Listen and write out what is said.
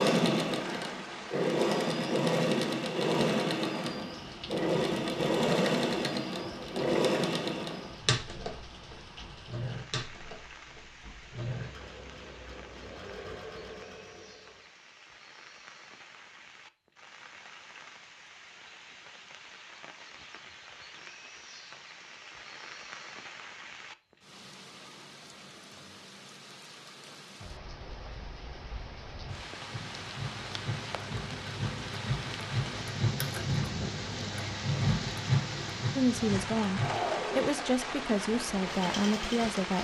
See was gone. It was just because you said that on the piazza that